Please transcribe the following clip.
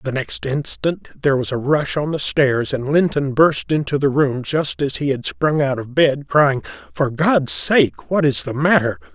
The next instant there was a rush on the stairs, and Linton burst into the room just as he had sprung out of bed, crying, "For God's sake, what is the matter?"